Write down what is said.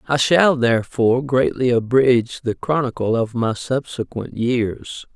I shall therefore greatly abridge the chronicle of my subsequent years.